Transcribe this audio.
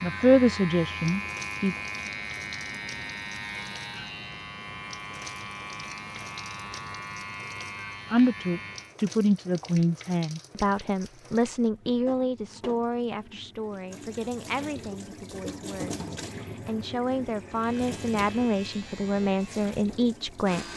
A further suggestion is undertook to put into the Queen's hands. About him, listening eagerly to story after story, forgetting everything but the boys' words, and showing their fondness and admiration for the romancer in each glance.